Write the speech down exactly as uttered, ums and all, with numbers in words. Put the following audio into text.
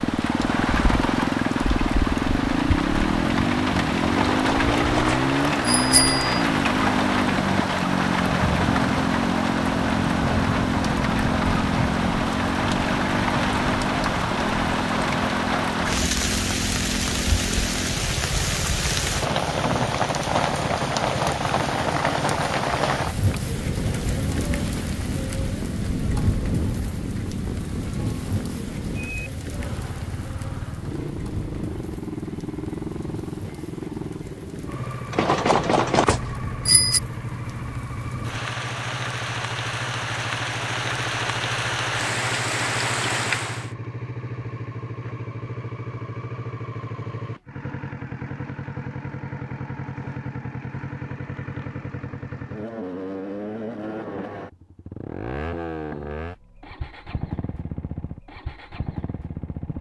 (no speech)